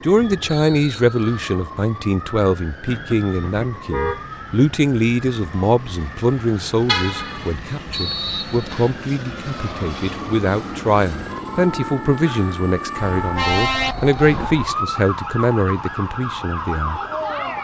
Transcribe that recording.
During the Chinese Revolution of 1912 in Peking and Nanking, looting leaders of mobs and plundering soldiers, when captured, were promptly decapitated without trial. Plentiful provisions were next carried on board, and a great feast was held to commemorate the completion of the ark.